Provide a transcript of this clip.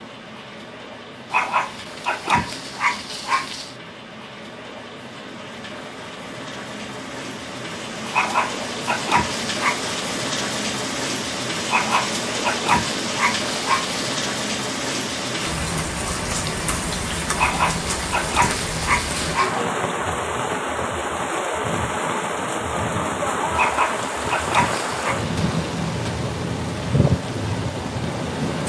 (no speech)